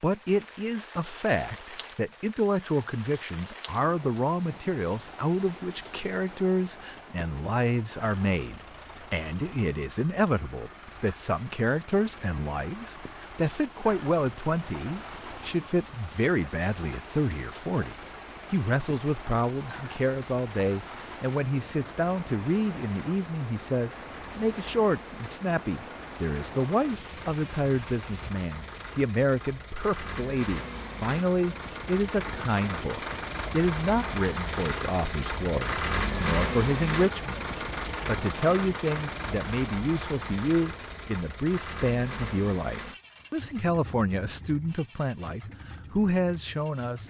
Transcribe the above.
But it is a fact that intellectual convictions are the raw materials out of which characters and lives are made. And it is inevitable that some characters and lives that fit quite well at 20 should fit very badly at 30 or 40. He wrestles with problems and cares all day, and when he sits down to read in the evening, he says, "Make it short and snappy." There is the wife of the tired businessman, the American perfect lady. Finally, it is a kind book. It is not written for its author's glory, nor for his enrichment, but to tell you things that may be useful to you in the brief span of your life. Lives in California, a student of plant life, who has shown us